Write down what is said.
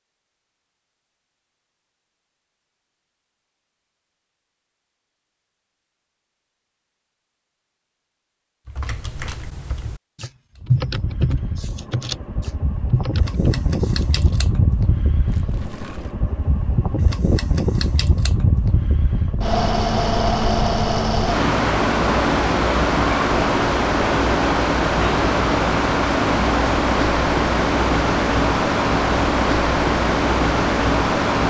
(no speech)